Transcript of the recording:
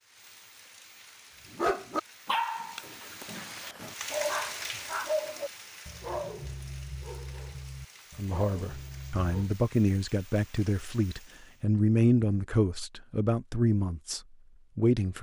From the harbor time, the buccaneers got back to their fleet and remained on the coast about 3 months, waiting for